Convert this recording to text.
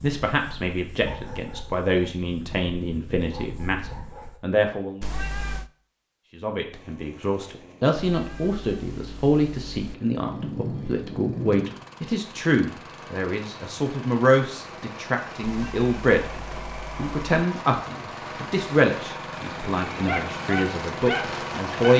This perhaps may be objected against by those who maintain the infinity of matter, and therefore will not issues of it can be exhausted. Does he not also leave us wholly to seek in the art of political wagering? It is true, there is a sort of morose, detracting, ill-bred, who pretends utterly to disrelish these polite innovative treatise of a book, as boys